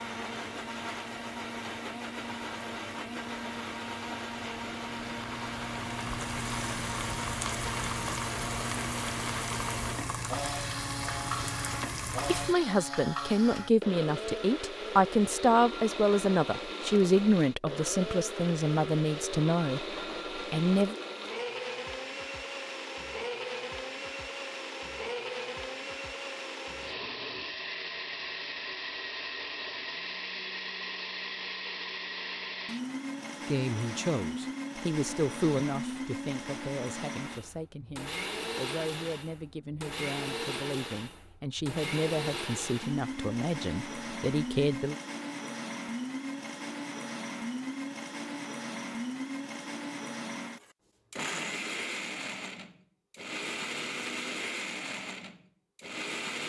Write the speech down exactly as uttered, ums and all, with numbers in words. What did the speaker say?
If my husband cannot give me enough to eat, I can starve as well as another. She was ignorant of the simplest things a mother needs to know, and never... game he chose. He was still fool enough to think of her as having forsaken him, as though he had never given her ground for believing, and she had never had conceit enough to imagine that he cared the...